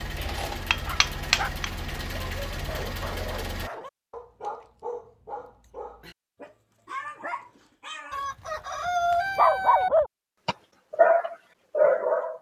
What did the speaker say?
(no speech)